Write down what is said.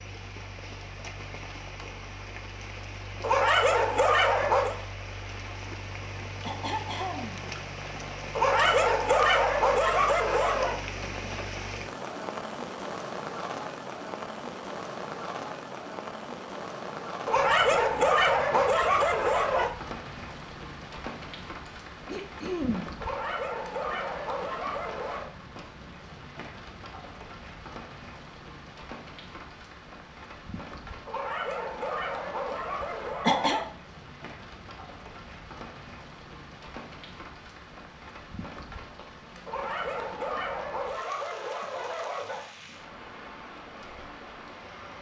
(no speech)